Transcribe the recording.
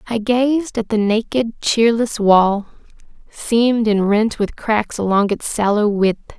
I gazed at the naked, cheerless wall, seamed and rent with cracks along its sallow width.